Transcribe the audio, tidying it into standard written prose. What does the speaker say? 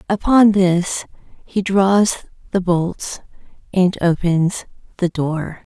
Upon this, he draws the bolts and opens the door.